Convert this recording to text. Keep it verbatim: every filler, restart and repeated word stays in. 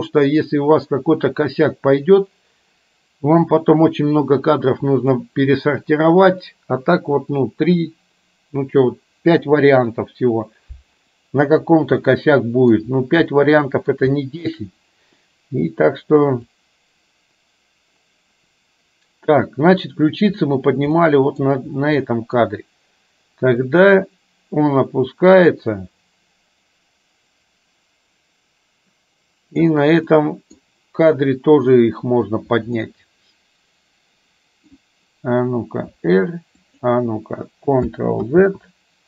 что если у вас какой-то косяк пойдет, вам потом очень много кадров нужно пересортировать, а так вот, ну, три, ну что, пять вариантов всего. На каком-то косяк будет. Ну, пять вариантов это не десять. И так что... Так, значит, ключицы мы поднимали вот на, на этом кадре. Когда он опускается, и на этом кадре тоже их можно поднять. А ну-ка, R, а ну-ка, контрол зет.